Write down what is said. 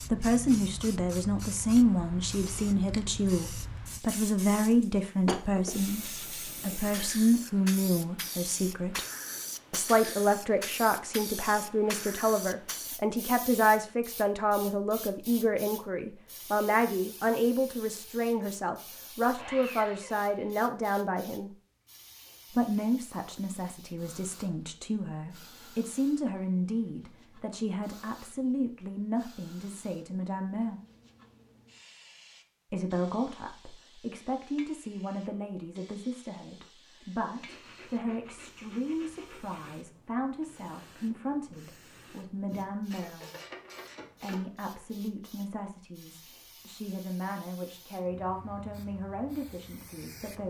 The person who stood there was not the same one she had seen hitherto, but was a very different person. A person who knew her secret. A slight electric shock seemed to pass through Mr. Tulliver, and he kept his eyes fixed on Tom with a look of eager inquiry, while Maggie, unable to restrain herself, rushed to her father's side and knelt down by him. But no such necessity was distinct to her. It seemed to her, indeed, that she had absolutely nothing to say to Madame Mer. Isabel got up, expecting to see one of the ladies of the sisterhood, but, to her extreme surprise, found herself confronted with Madame Mer. Any absolute necessities. She had a manner which carried off not only her own deficiencies, but those